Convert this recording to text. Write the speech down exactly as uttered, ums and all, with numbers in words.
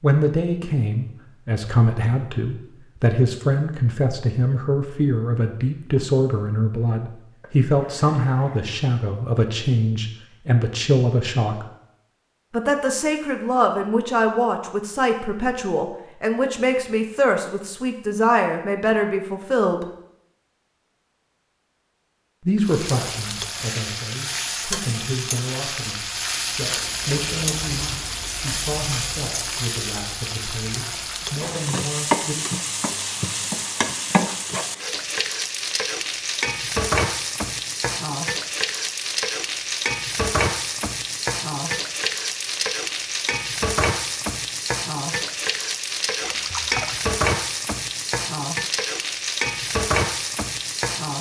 When the day came, as come it had to, that his friend confessed to him her fear of a deep disorder in her blood, he felt somehow the shadow of a change and the chill of a shock. But that the sacred love in which I watch with sight perpetual, and which makes me thirst with sweet desire, may better be fulfilled. These reflections, as I say, quickened his generosity, yet, make no remark, he saw himself with the last of the slave, more and more distant.